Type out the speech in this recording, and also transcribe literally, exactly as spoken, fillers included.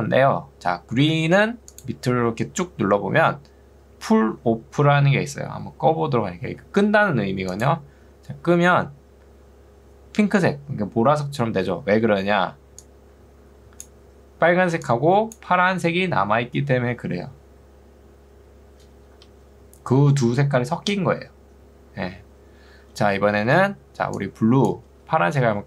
인데요. 자, 그린은 밑으로 이렇게 쭉 눌러보면 풀 오프라는 게 있어요. 한번 꺼보도록 할게요. 끈다는 의미거든요. 자, 끄면 핑크색, 그러니까 보라색처럼 되죠. 왜 그러냐? 빨간색하고 파란색이 남아있기 때문에 그래요. 그 두 색깔이 섞인 거예요. 네. 자, 이번에는 자, 우리 블루 파란색을 한번